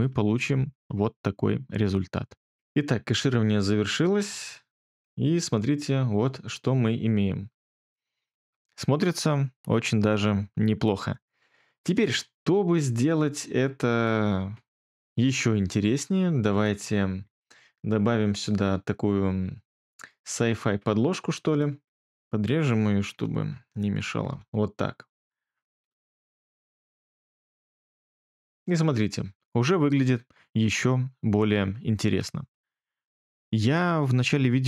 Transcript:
мы получим вот такой результат. Итак, кэширование завершилось. И смотрите, вот что мы имеем. Смотрится очень даже неплохо. Теперь, чтобы сделать это еще интереснее, давайте добавим сюда такую sci-fi подложку, что ли. Подрежем ее, чтобы не мешало. Вот так. И смотрите, уже выглядит еще более интересно. Я в начале видео